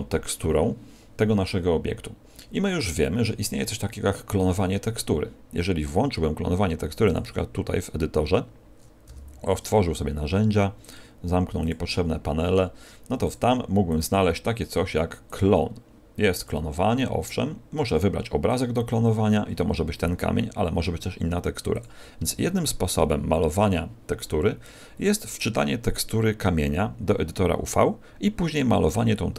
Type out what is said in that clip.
teksturą tego naszego obiektu. I my już wiemy, że istnieje coś takiego jak klonowanie tekstury. Jeżeli włączyłbym klonowanie tekstury na przykład tutaj w edytorze, odtworzył sobie narzędzia, zamknął niepotrzebne panele, no to tam mógłbym znaleźć takie coś jak klon. Jest klonowanie, owszem, muszę wybrać obrazek do klonowania i to może być ten kamień, ale może być też inna tekstura. Więc jednym sposobem malowania tekstury jest wczytanie tekstury kamienia do edytora UV i później malowanie tą